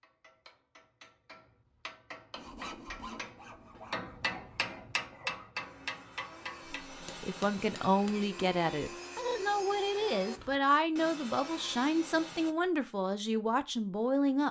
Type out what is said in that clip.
If one can only get at it. I don't know what it is, but I know the bubbles shine something wonderful as you watch them boiling up.